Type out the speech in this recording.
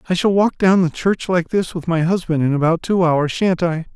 I shall walk down the church like this with my husband in about 2 hours, shan't I?